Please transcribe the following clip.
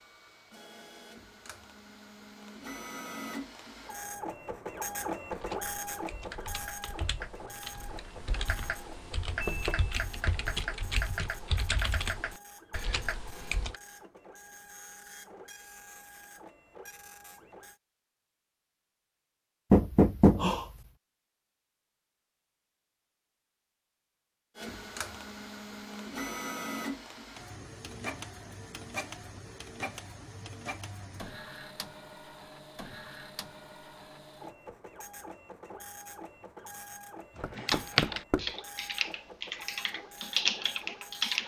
(no speech)